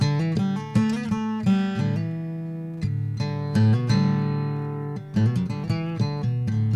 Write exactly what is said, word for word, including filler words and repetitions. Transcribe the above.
(no speech)